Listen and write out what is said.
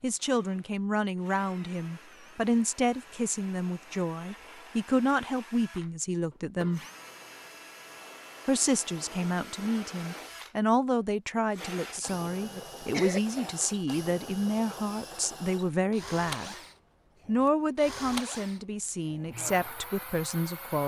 His children came running round him, but instead of kissing them with joy, he could not help weeping as he looked at them. Her sisters came out to meet him, and although they tried to look sorry, it was easy to see that in their hearts they were very glad. Nor would they condescend to be seen except with persons of quality.